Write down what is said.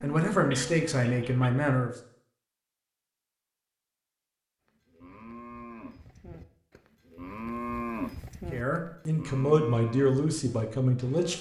and whatever mistakes I make in my manners. Care. Incommode my dear Lucy by coming to Litchfield.